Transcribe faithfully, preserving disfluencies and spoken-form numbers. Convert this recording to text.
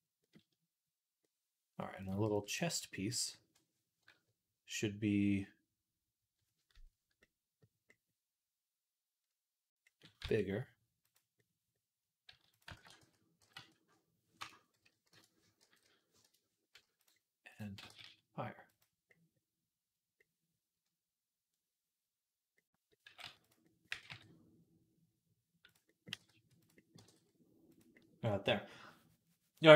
All right, and a little chest piece should be bigger. And higher. Right there.